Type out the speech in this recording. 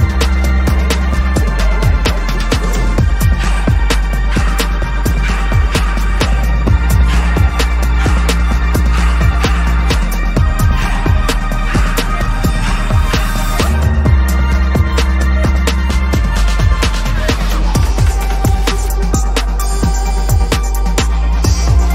(no speech)